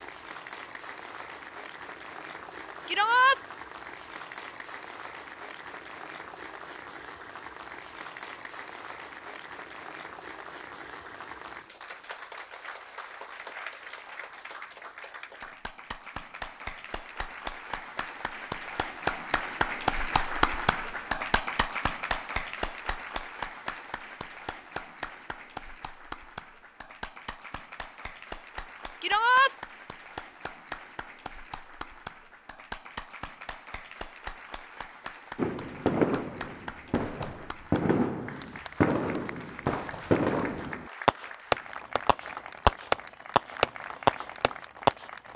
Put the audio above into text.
Kirov! Kirov!